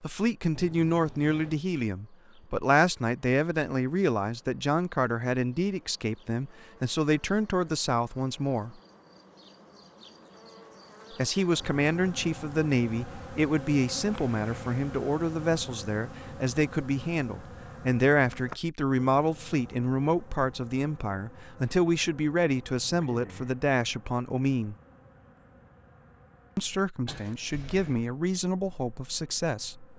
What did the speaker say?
The fleet continued north nearly to Helium, but last night they evidently realized that John Carter had indeed escaped them, and so they turned toward the south once more. As he was commander-in-chief of the Navy, it would be a simple matter for him to order the vessels there as they could be handled, and thereafter keep the remodeled fleet in remote parts of the Empire until we should be ready to assemble it for the dash upon Omine. Some circumstance should give me a reasonable hope of success.